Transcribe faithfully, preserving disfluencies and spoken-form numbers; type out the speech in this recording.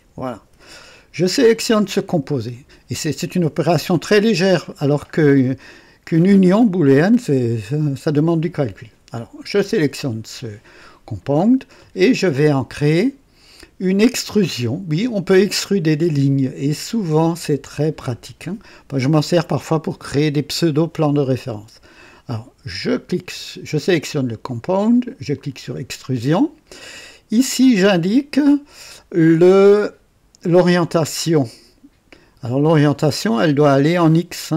Voilà. Je sélectionne ce composé. Et c'est une opération très légère, alors qu'une qu'une union booléenne, ça, ça demande du calcul. Alors, je sélectionne ce compound et je vais en créer une extrusion. Oui, on peut extruder des lignes et souvent c'est très pratique. Hein. Je m'en sers parfois pour créer des pseudo-plans de référence. Alors, je clique, je sélectionne le compound, je clique sur extrusion. Ici, j'indique l'orientation. Alors, l'orientation, elle doit aller en X.